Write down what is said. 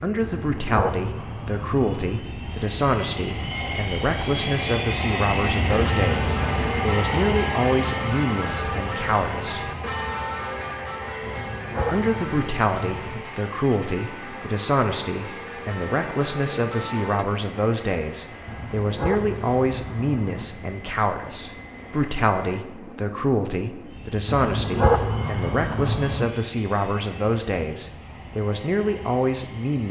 Under the brutality, the cruelty, the dishonesty, and the recklessness of the sea robbers of those days, there was nearly always meanness and cowardice. Under the brutality, the cruelty, the dishonesty, and the recklessness of the sea robbers of those days, there was nearly always meanness and cowardice. Brutality, the cruelty, the dishonesty, and the recklessness of the sea robbers of those days, there was nearly always meanness